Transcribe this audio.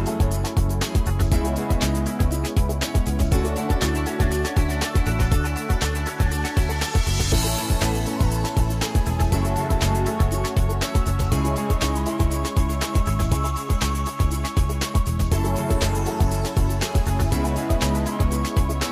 (no speech)